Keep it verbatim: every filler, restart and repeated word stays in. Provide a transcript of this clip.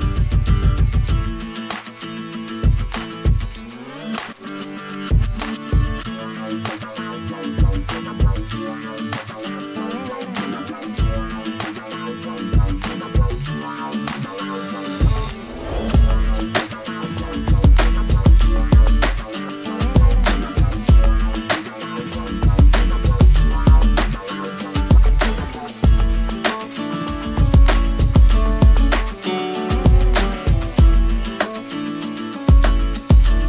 (no speech)